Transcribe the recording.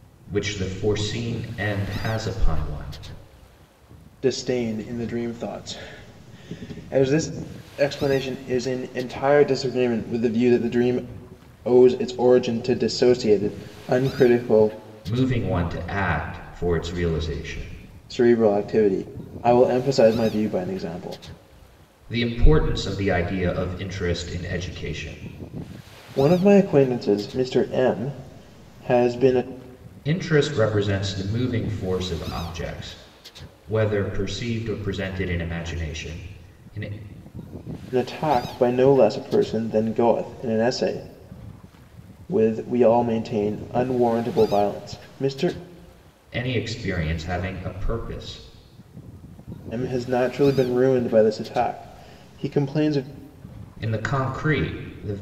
which the foreseen end has upon one. Disdain in the dream thoughts. As this explanation is in entire disagreement with the view that the dream owes its origin to dissociated, uncritical, moving one to act for its realization, cerebral activity, I will emphasize my view by an example. The importance of the idea of interest in education. One of my acquaintances, Mr. M, has been Interest represents the moving force of objects, whether perceived or presented in imagination. And attacked by no less a person than Goethe in an essay with, we all maintain, unwarrantable violence. Any experience having a purpose. M has naturally been ruined by this attack. He complains of, in the concrete, the